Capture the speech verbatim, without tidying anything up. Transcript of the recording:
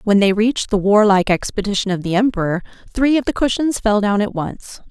When they reached the warlike expedition of the emperor, three of the cushions fell down at once.